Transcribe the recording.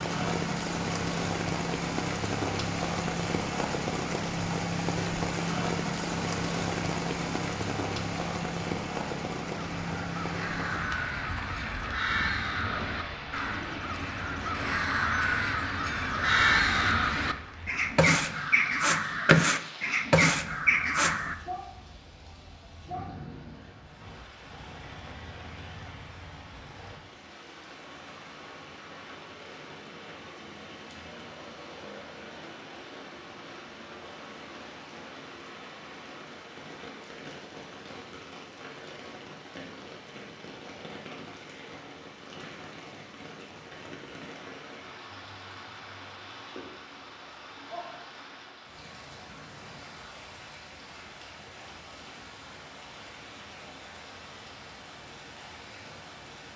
(no speech)